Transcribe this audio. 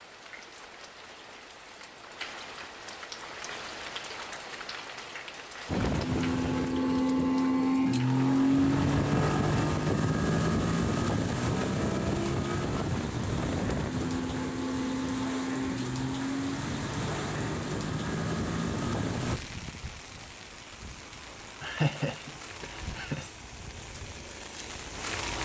(no speech)